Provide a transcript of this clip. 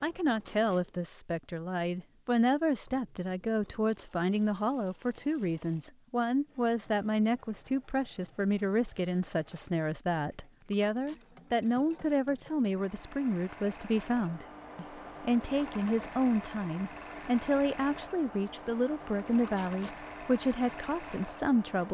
I cannot tell if this spectre lied. Whenever a step did I go towards finding the hollow for 2 reasons. One was that my neck was too precious for me to risk it in such a snare as that. The other, that no one could ever tell me where the spring root was to be found. And taking his own time, until he actually reached the little brook in the valley, which it had cost him some trouble